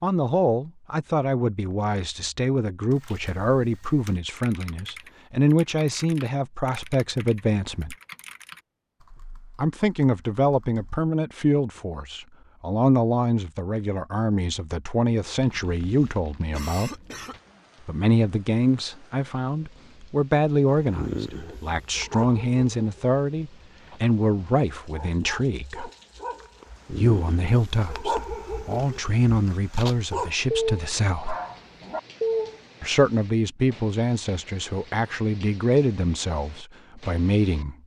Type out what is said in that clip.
On the whole, I thought I would be wise to stay with a group which had already proven its friendliness, and in which I seemed to have prospects of advancement. I'm thinking of developing a permanent field force, along the lines of the regular armies of the 20th century you told me about. But many of the gangs, I found, were badly organized, lacked strong hands in authority, and were rife with intrigue. You on the hilltops, all train on the repellers of the ships to the south. Certain of these people's ancestors who actually degraded themselves by mating